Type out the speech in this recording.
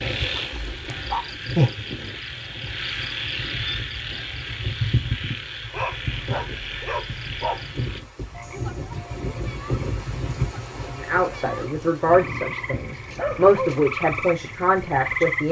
Outsider with regard to such things, most of which had points of contact with the